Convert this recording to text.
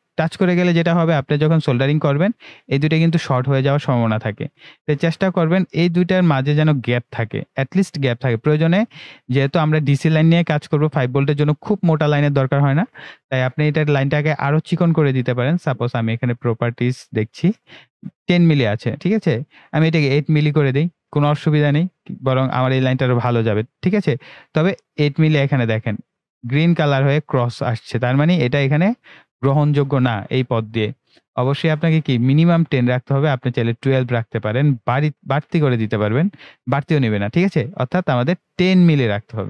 Touch করে গেলে যেটা হবে, আপনি যখন সোল্ডারিং করবেন এই দুটো কিন্তু শর্ট হয়ে যাওয়ার সম্ভাবনা থাকে। তো চেষ্টা করবেন এই দুইটার মাঝে যেন গ্যাপ থাকে, অ্যাটলিস্ট গ্যাপ থাকে। প্রয়োজনে যেহেতু আমরা ডিসি লাইন নিয়ে কাজ করব, 5 ভোল্টের জন্য খুব মোটা লাইনের দরকার হয় না, তাই আপনি এটার লাইনটাকে আরও চিকন করে দিতে পারেন। সাপোজ আমি এখানে প্রপার্টিস দেখছি 10 মিলি আছে, ঠিক আছে, আমি এটাকে 8 মিলি করে দিই, কোনো অসুবিধা নেই, বরং আমার এই লাইনটা আরও ভালো যাবে, ঠিক আছে। তবে 8 মিলি এখানে দেখেন গ্রিন কালার হয়ে ক্রস আসছে, তার মানে এটা এখানে গ্রহণযোগ্য না এই পথ দিয়ে। অবশ্যই আপনাকে কি মিনিমাম 10 রাখতে হবে, আপনি চাইলে 12 রাখতে পারেন, বাড়তি করে দিতে পারবেন, বাড়তিও নেবে না, ঠিক আছে। অর্থাৎ আমাদের 10 মিলি রাখতে হবে।